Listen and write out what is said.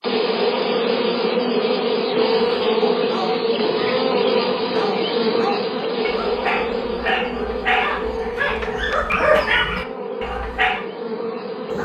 (no speech)